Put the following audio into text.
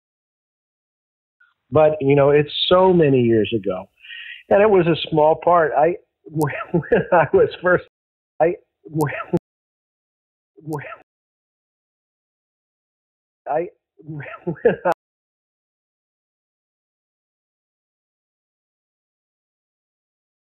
But, you know, it's so many years ago. And it was a small part. When I was first,